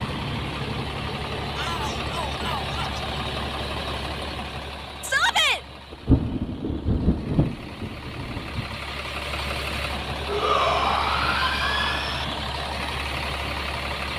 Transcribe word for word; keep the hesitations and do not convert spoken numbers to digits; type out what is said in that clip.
Stop it!